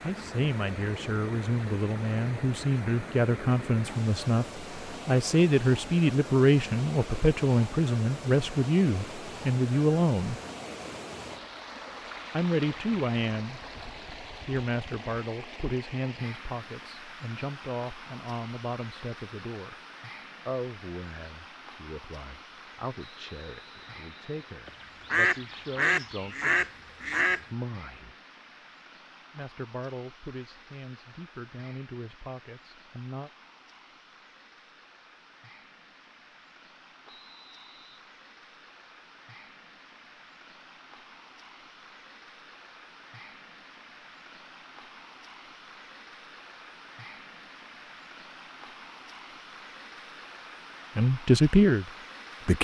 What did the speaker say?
"I say, my dear sir," resumed the little man, who seemed to gather confidence from the snuff, "I say that her speedy liberation or perpetual imprisonment rests with you, and with you alone." "I'm ready too, I am." Here Master Bartle put his hands in his pockets and jumped off and on the bottom step of the door. "Oh, well," he replied, "out of charity we'll take her. But you sure don't mind?" Master Bartle put his hands deeper down into his pockets and not... and disappeared.